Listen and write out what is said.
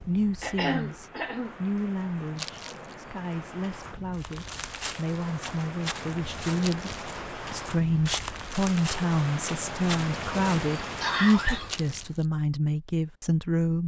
New seas, new language, skies less clouded may once more wake the wish to live. Strange foreign towns astir, crowded, new pictures to the mind may give St. Rome